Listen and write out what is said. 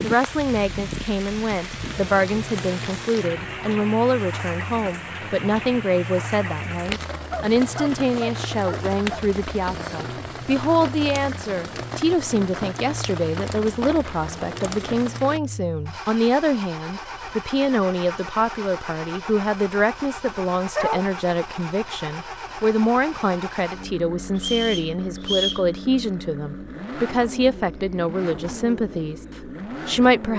The wrestling magnates came and went, the bargains had been concluded, and Romola returned home. But nothing grave was said that night. An instantaneous shout rang through the piazza. "Behold the answer!" Tito seemed to think yesterday that there was little prospect of the king's going soon. On the other hand, the Piagnoni of the popular party, who had the directness that belongs to energetic conviction, were the more inclined to credit Tito with sincerity in his political adhesion to them, because he affected no religious sympathies. She might